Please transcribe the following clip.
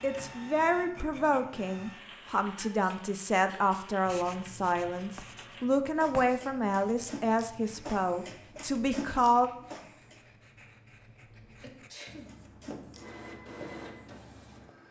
It's very provoking, Humpty Dumpty said after a long silence, looking away from Alice as he spoke, to be called